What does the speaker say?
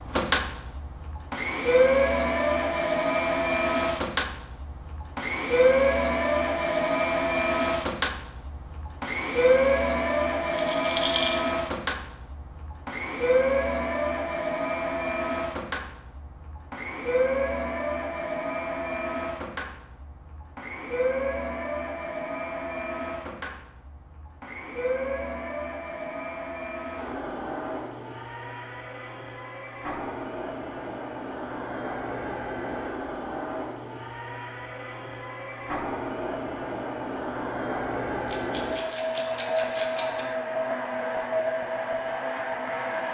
(no speech)